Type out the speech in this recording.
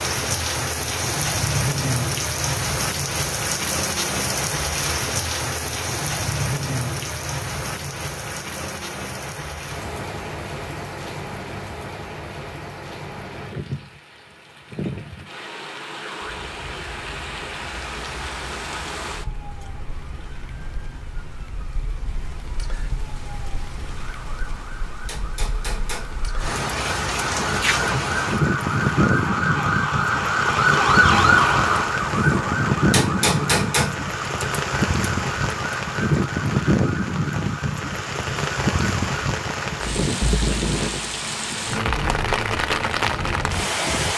(no speech)